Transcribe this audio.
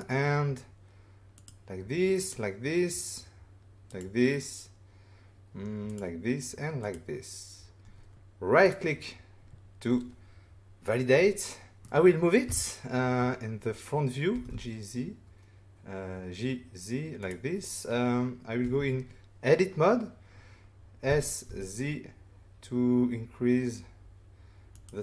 and like this, like this, like this, like this, and like this. Right click to validate. I will move it in the front view, GZ, like this. I will go in edit mode, SZ to increase